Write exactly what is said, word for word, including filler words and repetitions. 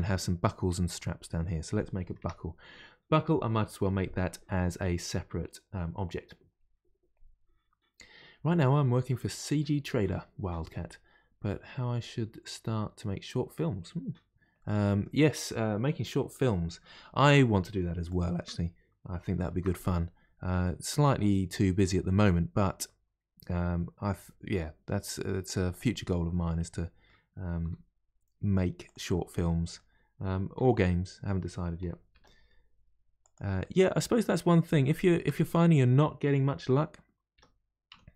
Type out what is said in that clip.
have some buckles and straps down here. So let's make a buckle. Buckle, I might as well make that as a separate um, object. Right now I'm working for C G Trader Wildcat, but how I should start to make short films. Hmm. Um, yes, uh, making short films. I want to do that as well, actually. I think that'd be good fun. Uh, slightly too busy at the moment, but um, I've yeah, that's it's a future goal of mine, is to um, make short films um, or games. I haven't decided yet. Uh, yeah, I suppose that's one thing. If you if you're finding you're not getting much luck,